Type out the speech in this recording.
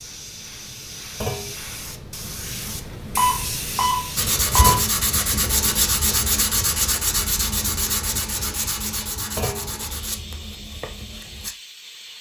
(no speech)